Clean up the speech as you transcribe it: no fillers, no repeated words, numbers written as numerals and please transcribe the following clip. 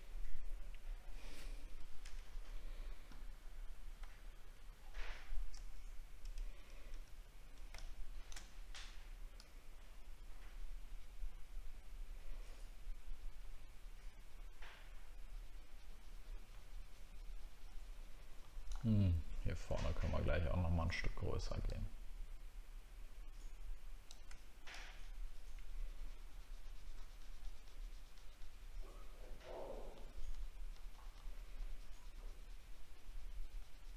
Hier vorne können wir gleich auch noch mal ein Stück größer gehen.